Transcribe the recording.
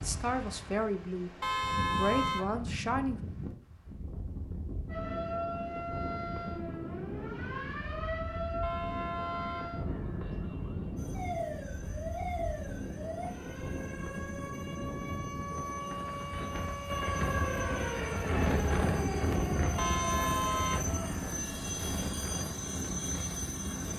The sky was very blue, a great round shining.